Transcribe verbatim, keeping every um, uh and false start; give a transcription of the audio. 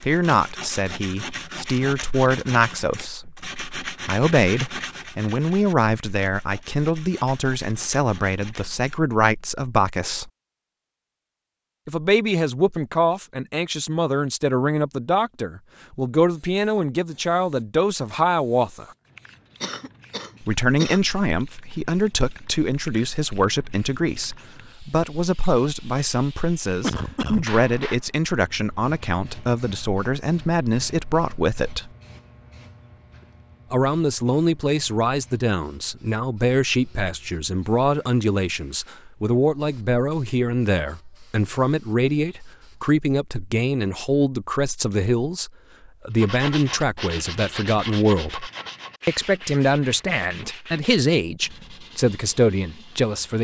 "Fear not," said he, "steer toward Naxos." I obeyed, and when we arrived there I kindled the altars and celebrated the sacred rites of Bacchus. If a baby has whooping cough, an anxious mother, instead of ringing up the doctor, will go to the piano and give the child a dose of Hiawatha. Returning in triumph, he undertook to introduce his worship into Greece, but was opposed by some princes who dreaded its introduction on account of the disorders and madness it brought with it. Around this lonely place rise the downs, now bare sheep pastures and broad undulations, with a wart-like barrow here and there, and from it radiate, creeping up to gain and hold the crests of the hills, the abandoned trackways of that forgotten world. "Expect him to understand, at his age," said the custodian, jealous for the